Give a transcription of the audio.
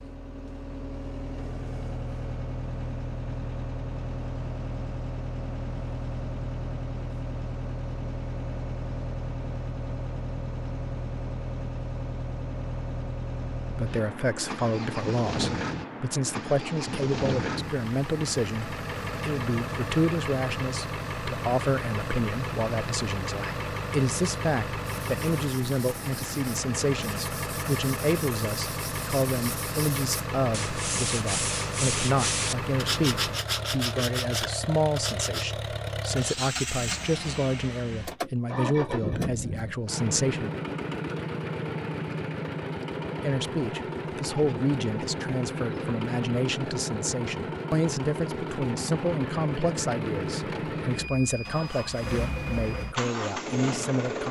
But their effects follow different laws. But since the question is capable of experimental decision, it would be gratuitous rashness to offer an opinion while that decision is lacking. It is this fact that images resemble antecedent sensations which enables us to call them images of the survivor, and it cannot, like inner speech, be regarded as a small sensation, since it occupies just as large an area in my visual field as the actual sensation. Inner speech. This whole region is transferred from imagination to sensation. It explains the difference between simple and complex ideas, and explains that a complex idea may occur without any similar